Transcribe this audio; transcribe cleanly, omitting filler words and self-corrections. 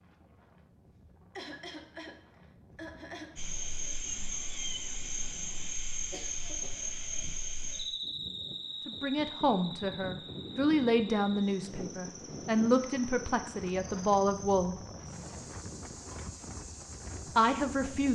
To bring it home to her, Julie laid down the newspaper and looked in perplexity at the ball of wool. I have refused